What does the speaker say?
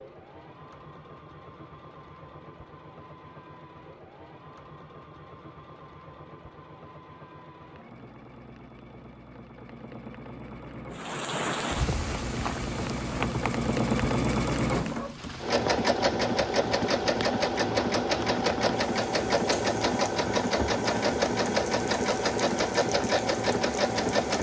(no speech)